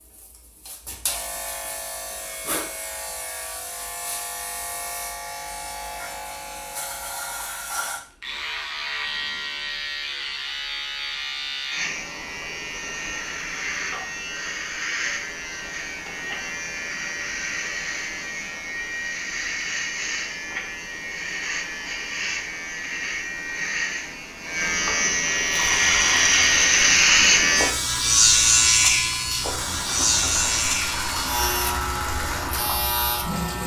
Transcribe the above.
(no speech)